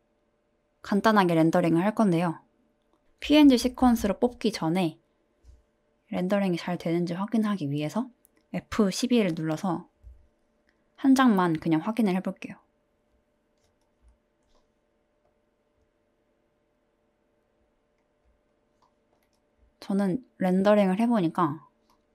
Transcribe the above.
간단하게 렌더링을 할 건데요. PNG 시퀀스로 뽑기 전에 렌더링이 잘 되는지 확인하기 위해서 F12를 눌러서 한 장만 그냥 확인을 해볼게요. 저는 렌더링을 해보니까